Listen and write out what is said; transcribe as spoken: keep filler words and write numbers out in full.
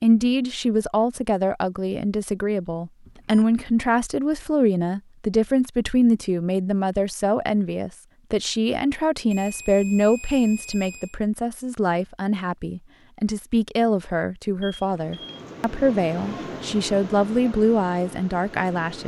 Indeed, she was altogether ugly and disagreeable, and when contrasted with Florina, the difference between the two made the mother so envious that she and Troutina spared no pains to make the princess's life unhappy, and to speak ill of her to her father. Up her veil, she showed lovely blue eyes and dark eyelashes,